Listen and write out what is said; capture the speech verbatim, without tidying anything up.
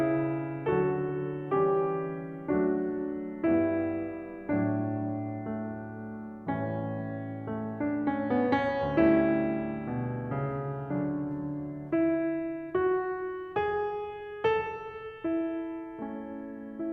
(no speech)